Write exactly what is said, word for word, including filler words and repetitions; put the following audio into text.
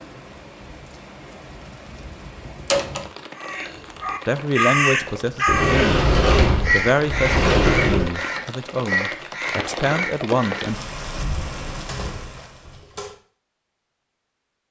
Every language possesses its unique, the very festival routines of its own expand at once and